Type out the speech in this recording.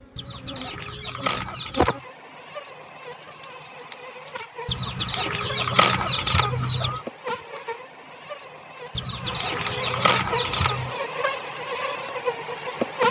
(no speech)